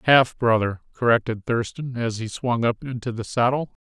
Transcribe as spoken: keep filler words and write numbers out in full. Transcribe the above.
Half-brother, corrected Thurston as he swung up into the saddle.